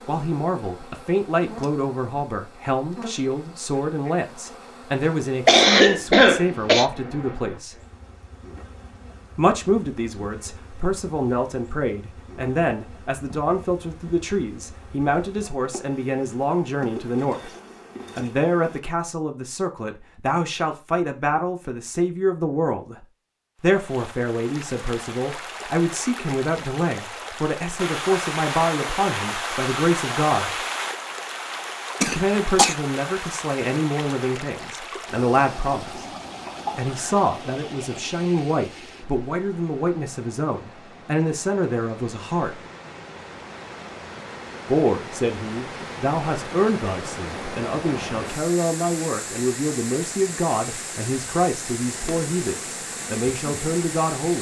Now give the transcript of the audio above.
While he marveled, a faint light glowed over hauberk, helm, shield, sword, and lance, and there was an exceeding sweet savour wafted through the place. Much moved at these words, Percival knelt and prayed, and then, as the dawn filtered through the trees, he mounted his horse and began his long journey to the north. And there at the castle of the circlet thou shalt fight a battle for the Saviour of the world. Therefore, fair lady, said Percival, I would seek him without delay, for to essay the force of my body upon him by the grace of God. He commanded Percival never to slay any more living things, and the lad promised. And he saw that it was of shining white, but whiter than the whiteness of his own, and in the center thereof was a heart. For, said he, thou hast earned thy sleep, and others shall carry on thy work and reveal the mercy of God and his Christ to these poor heathens, and they shall turn to God wholly.